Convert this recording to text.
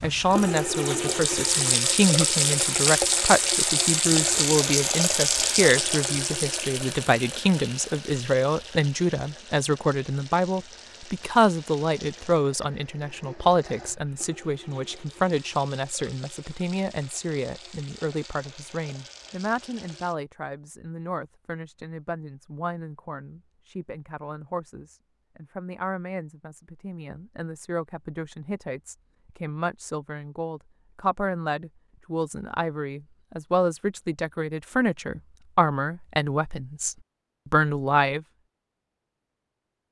As Shalmaneser was the first Assyrian king who came into direct touch with the Hebrews, it will be of interest here to review the history of the divided kingdoms of Israel and Judah, as recorded in the Bible, because of the light it throws on international politics and the situation which confronted Shalmaneser in Mesopotamia and Syria in the early part of his reign. The mountain and valley tribes in the north furnished in abundance wine and corn, sheep and cattle and horses, and from the Aramaeans of Mesopotamia and the Syro-Cappadocian Hittites came much silver and gold, copper and lead, jewels and ivory, as well as richly decorated furniture, armor, and weapons. Burned alive.